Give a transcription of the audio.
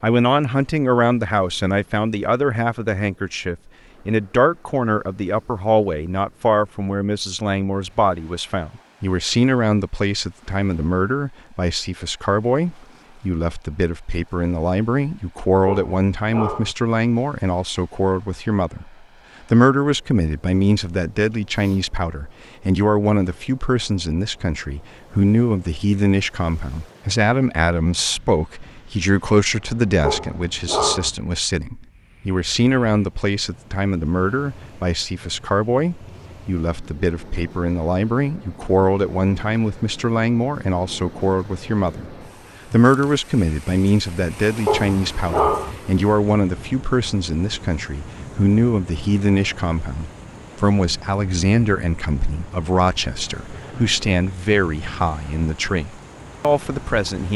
I went on hunting around the house, and I found the other half of the handkerchief in a dark corner of the upper hallway, not far from where Mrs. Langmore's body was found. You were seen around the place at the time of the murder by Cephas Carboy. You left the bit of paper in the library. You quarreled at one time with Mr. Langmore and also quarreled with your mother. The murder was committed by means of that deadly Chinese powder, and you are one of the few persons in this country who knew of the heathenish compound. As Adam Adams spoke, he drew closer to the desk at which his assistant was sitting. You were seen around the place at the time of the murder by Cephas Carboy. You left the bit of paper in the library. You quarreled at one time with Mr. Langmore and also quarreled with your mother. The murder was committed by means of that deadly Chinese powder, and you are one of the few persons in this country who knew of the heathenish compound. Firm was Alexander and Company of Rochester, who stand very high in the trade. All for the present.